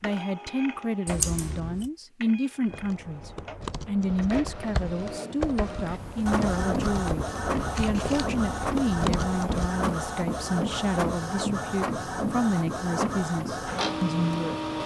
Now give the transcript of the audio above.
They had 10 creditors on the diamonds in different countries, and an immense capital still locked up in their other jewellery. The unfortunate queen never entirely escaped some shadow of disrepute from the necklace business in Europe.